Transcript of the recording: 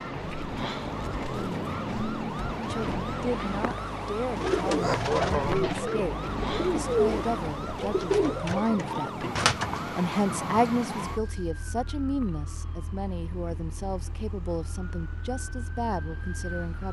Children did not dare to tell them to escape. The school government judges would mind of that, and hence Agnes was guilty of such a meanness as many who are themselves capable of something just as bad will consider incredible.